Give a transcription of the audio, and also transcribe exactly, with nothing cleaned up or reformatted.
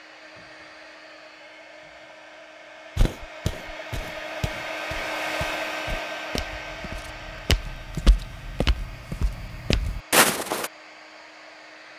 (no speech)